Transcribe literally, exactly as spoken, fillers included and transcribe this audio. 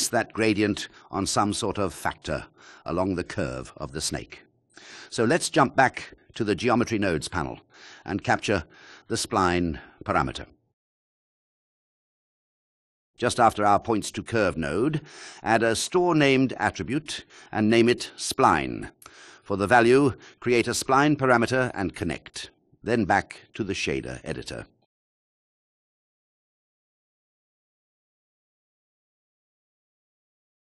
that gradient on some sort of factor along the curve of the snake. So let's jump back to the Geometry Nodes panel and capture the spline parameter. Just after our points to curve node, add a store named attribute and name it spline. For the value, create a spline parameter and connect. Then back to the shader editor.